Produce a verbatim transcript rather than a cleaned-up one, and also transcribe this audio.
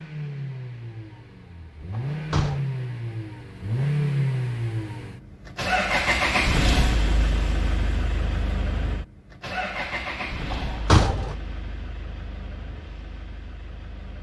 (no speech)